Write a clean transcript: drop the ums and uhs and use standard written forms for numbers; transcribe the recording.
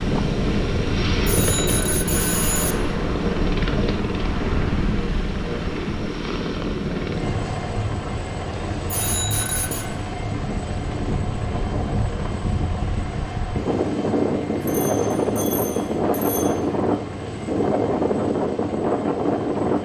(no speech)